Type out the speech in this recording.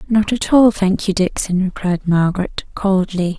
"Not at all, thank you, Dixon," replied Margaret, coldly.